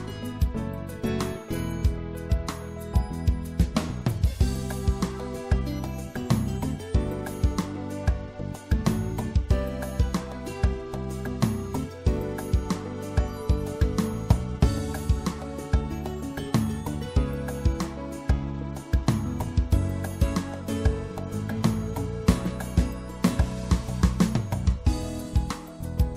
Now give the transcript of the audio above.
(no speech)